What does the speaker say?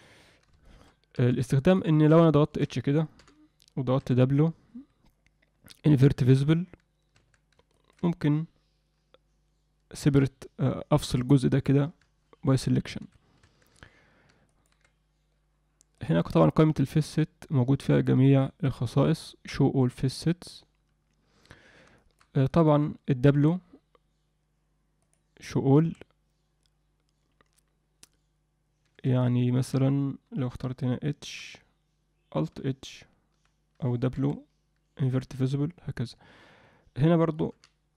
الاستخدام ان لو انا ضغطت اتش كده وضغطت دبليو انفيرت فيزبل، ممكن سيبريت افصل الجزء ده كده باي سيلكشن. هنا طبعا قائمة الفيس سيت موجود فيها جميع الخصائص شو اول فيس سيتس. طبعا الدبليو شو اول، يعني مثلا لو اخترت هنا اتش الت اتش او دبليو انفيرت فيزبل هكذا. هنا برضو